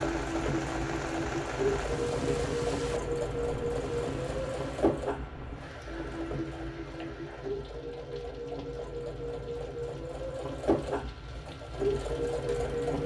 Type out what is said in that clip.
(no speech)